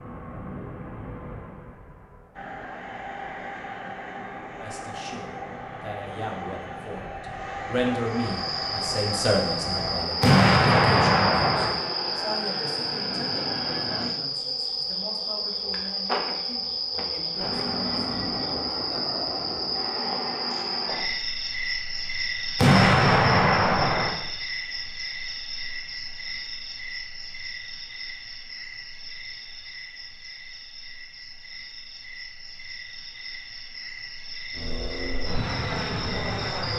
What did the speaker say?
Rest assured that I am well informed. Render me the same service, my brother. Salia the superintendent of the finances is the most powerful man in the kingdom.